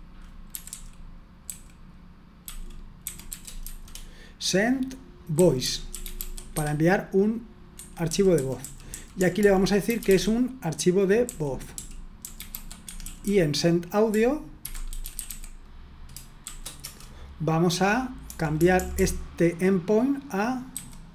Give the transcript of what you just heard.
Send voice, para enviar un archivo de voz. Y aquí le vamos a decir que es un archivo de voz. Y en send audio vamos a cambiar este endpoint a